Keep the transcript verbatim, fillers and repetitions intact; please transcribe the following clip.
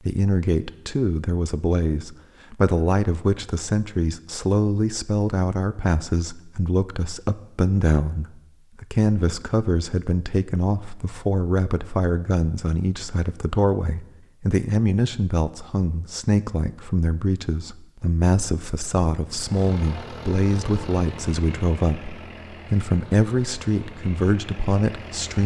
The inner gate, too, there was a blaze, by the light of which the sentries slowly spelled out our passes and looked us up and down. The canvas covers had been taken off the four rapid-fire guns on each side of the doorway, and the ammunition belts hung snake-like from their breeches. The massive facade of Smolny blazed with lights as we drove up, and from every street converged upon it streams